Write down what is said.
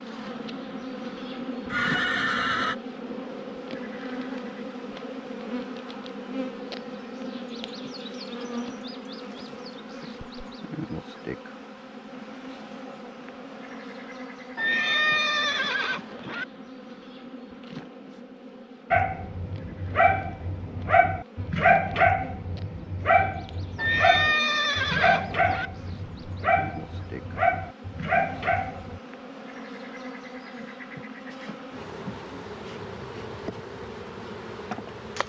Stick.